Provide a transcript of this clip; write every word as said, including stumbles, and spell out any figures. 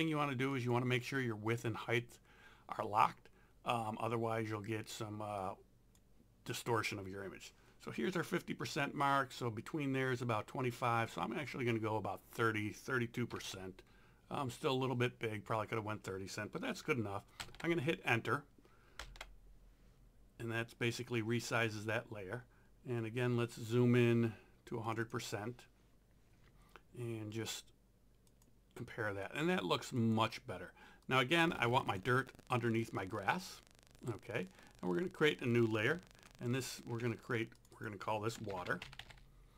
thing you want to do is you want to make sure your width and height are locked. Um, otherwise, you'll get some uh, distortion of your image. So here's our fifty percent mark. So between there is about twenty-five. So I'm actually going to go about thirty, thirty-two percent. I'm still a little bit big. Probably could have went thirty cent, but that's good enough. I'm going to hit enter. And that's basically resizes that layer. And again, let's zoom in to one hundred percent and just compare that. And that looks much better. Now again, I want my dirt underneath my grass. Okay, and we're going to create a new layer. And this we're going to create, we're going to call this water.